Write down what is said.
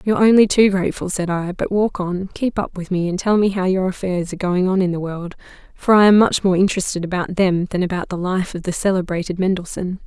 "You're only too grateful," said I, "but walk on, keep up with me, and tell me how your affairs are going on in the world, for I am much more interested about them than about the life of the celebrated Mendelssohn."